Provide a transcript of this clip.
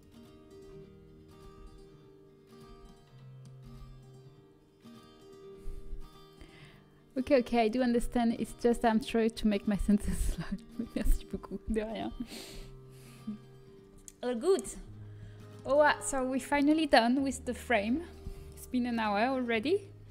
Ok, I do understand. It's just I'm trying to make my sentences loud. Merci beaucoup, de rien. All good. Oh, so we're finally done with the frame. It's been an hour already.